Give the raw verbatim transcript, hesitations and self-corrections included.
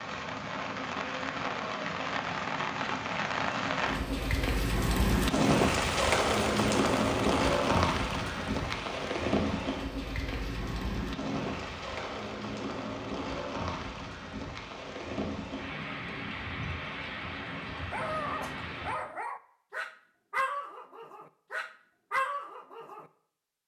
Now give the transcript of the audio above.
(no speech)